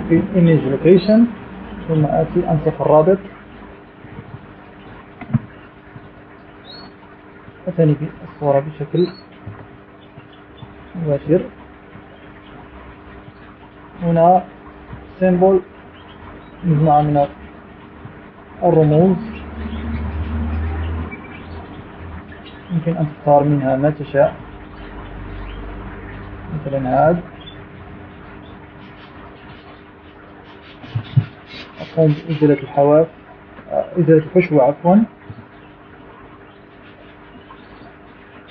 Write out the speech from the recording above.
image location، ثم آتي أنسخ الرابط، أتني بالصورة بشكل مباشر. هنا symbol، مجموعة من الرموز يمكن أن تختار منها ما تشاء، مثلا هذا. أقوم بإزالة الحواف، إزالة الحشوة عفوا.